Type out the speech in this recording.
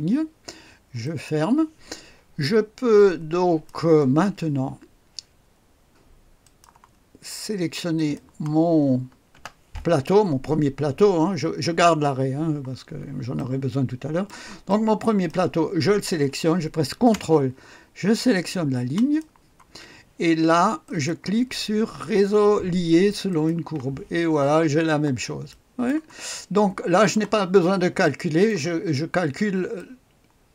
Je ferme. Je peux donc maintenant sélectionner mon plateau, mon premier plateau, hein. Je garde l'arrêt parce que j'en aurai besoin tout à l'heure. Donc mon premier plateau, je le sélectionne, je presse CTRL, je sélectionne la ligne et là je clique sur réseau lié selon une courbe et voilà, j'ai la même chose. Oui. Donc là je n'ai pas besoin de calculer, je calcule